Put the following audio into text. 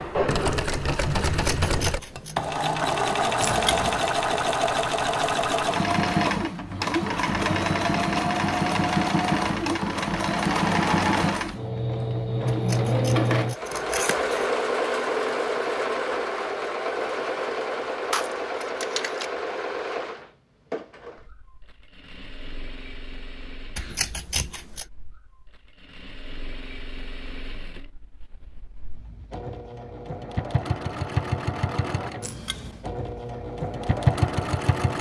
(no speech)